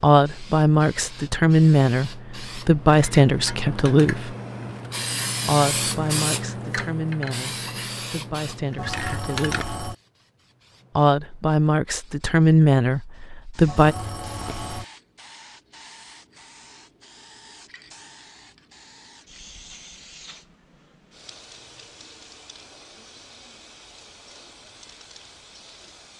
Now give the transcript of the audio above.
Awed by Mark's determined manner, the bystanders kept aloof. Awed by Mark's determined manner, the bystanders kept aloof. Awed by Mark's determined manner, the